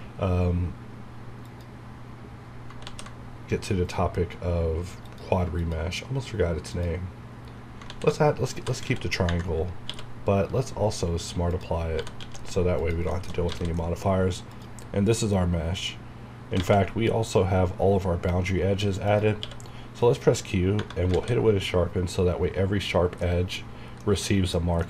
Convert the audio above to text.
get to the topic of quad remesh. Almost forgot its name. Let's keep the triangle, but let's also smart apply it so that way we don't have to deal with any modifiers. And this is our mesh. In fact, we also have all of our boundary edges added. So let's press Q and we'll hit it with a sharpen so that way every sharp edge receives a mark